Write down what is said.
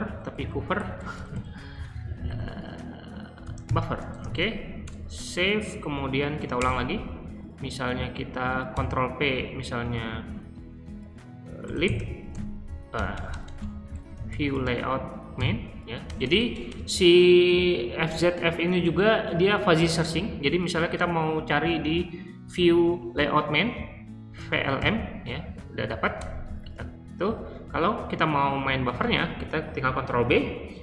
tapi cover buffer. Oke, save, kemudian kita ulang lagi. Misalnya kita Ctrl P, misalnya lib view layout main ya. Jadi si FZF ini juga dia fuzzy searching. Jadi misalnya kita mau cari di view layout main VLM ya, udah dapat tuh. Kalau kita mau main buffernya, kita tinggal Ctrl B,